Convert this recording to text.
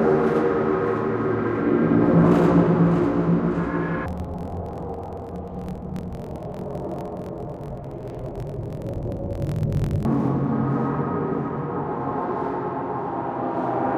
(no speech)